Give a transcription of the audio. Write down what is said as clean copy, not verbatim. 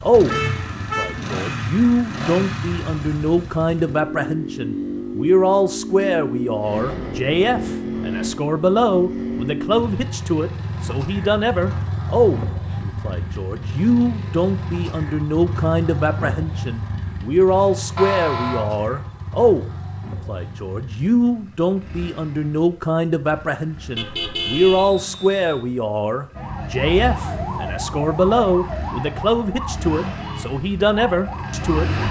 Oh, cried Lord, you don't be under no kind of apprehension. We're all square, we are, JF, and a score below, with a clove hitch to it, so he done ever. Oh, replied George, you don't be under no kind of apprehension. We're all square, we are. Oh, replied George, you don't be under no kind of apprehension. We're all square, we are, JF, and a score below, with a clove hitch to it, so he done ever to it.